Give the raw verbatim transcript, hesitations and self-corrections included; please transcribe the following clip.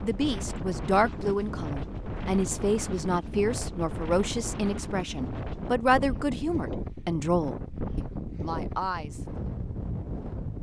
The beast was dark blue in color, and his face was not fierce nor ferocious in expression, but rather good-humored and droll. My eyes